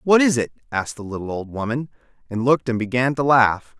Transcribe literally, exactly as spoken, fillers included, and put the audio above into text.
"What is it?" asked the little old woman, and looked and began to laugh.